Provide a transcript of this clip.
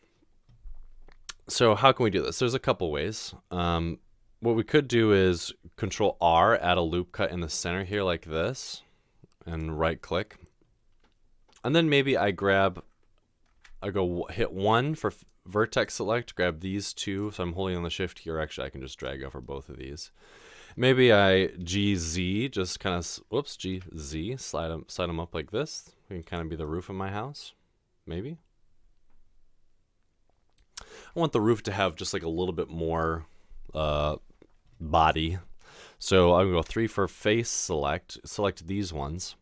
So how can we do this? There's a couple ways. What we could do is Control R, add a loop cut in the center here like this, and right click. And then maybe I go hit 1 for vertex select, grab these two. So I'm holding on the shift key, or actually I can just drag over both of these. Maybe I GZ, just kind of, whoops, GZ, slide them up like this. It can kind of be the roof of my house, maybe. I want the roof to have just like a little bit more body. So I'm going to go 3 for face select these ones.